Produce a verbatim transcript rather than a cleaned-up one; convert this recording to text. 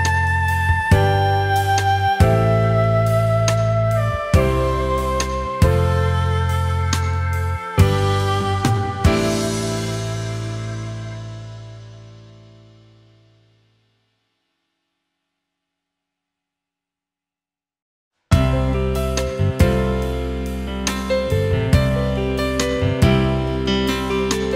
(no speech)